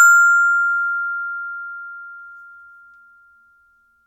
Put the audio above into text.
(no speech)